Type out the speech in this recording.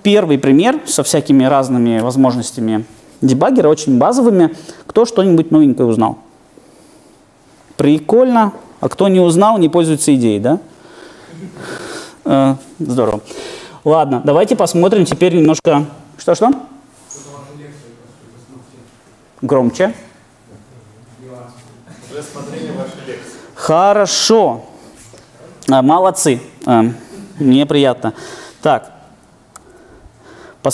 Первый пример со всякими разными возможностями дебаггера, очень базовыми. Кто что-нибудь новенькое узнал? Прикольно. А кто не узнал, не пользуется идеей, да? Здорово. Ладно, давайте посмотрим теперь немножко... Что-что? Громче. Хорошо. Молодцы. Мне приятно. Так.